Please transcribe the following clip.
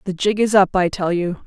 The jig is up, I tell you.